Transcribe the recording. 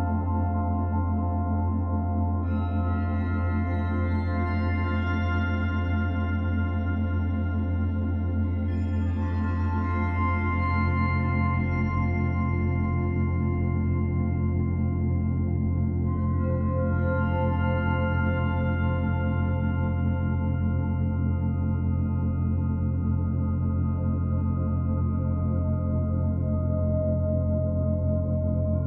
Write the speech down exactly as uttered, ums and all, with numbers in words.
(no speech)